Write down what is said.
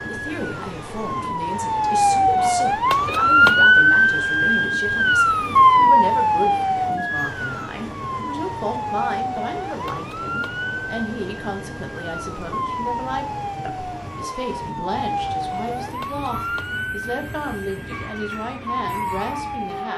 The theory I have formed from the incident is so absurd that I would rather matters remained as yet undecided. We were never good friends, Mark and I. It was no fault of mine, but I never liked him. And he, consequently, I suppose, never liked me. His face blanched as white as the cloth. His left arm lifted, and his right hand, grasping the hat,